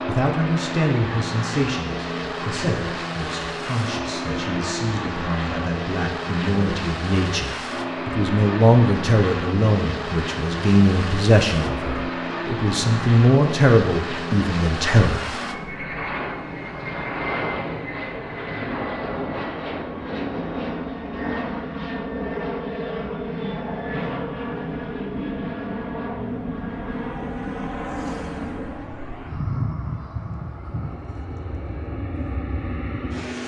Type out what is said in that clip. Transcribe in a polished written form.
Without understanding her sensations, Cassandra was conscious that she was seized upon by that black enormity of nature. It was no longer terror alone which was gaining possession of her. It was something more terrible even than terror.